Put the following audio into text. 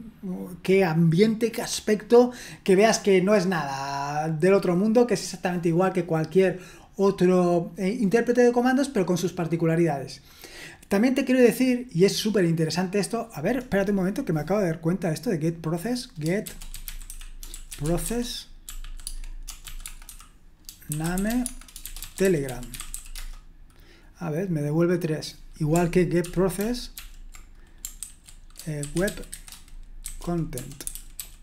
qué ambiente, qué aspecto, que veas que no es nada del otro mundo, que es exactamente igual que cualquier otro intérprete de comandos, pero con sus particularidades. También te quiero decir, y es súper interesante esto, a ver, espérate un momento que me acabo de dar cuenta de esto de get process name Telegram. A ver, me devuelve 3. Igual que get process web content.